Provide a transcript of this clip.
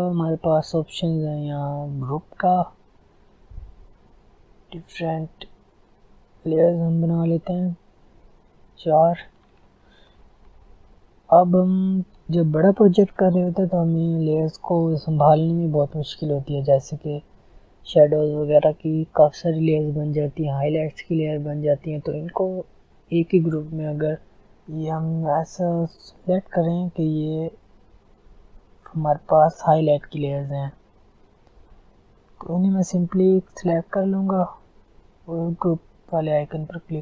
तो हमारे पास ऑप्शन है यहाँ ग्रुप का, डिफरेंट लेयर्स हम बना लेते हैं 4। अब हम जब बड़ा प्रोजेक्ट कर रहे होते हैं तो हमें लेयर्स को संभालने में बहुत मुश्किल होती है, जैसे कि शेडोज़ वगैरह की काफ़ी सारी लेयर्स बन जाती हैं, हाईलाइट्स की लेयर बन जाती हैं। तो इनको एक ही ग्रुप में अगर ये हम ऐसा सेलेक्ट करें कि ये हमारे पास हाईलाइट की लेयर्स हैं, तो इन्हें मैं सिंपली सेलेक्ट कर लूँगा और ग्रुप वाले आइकन पर क्लिक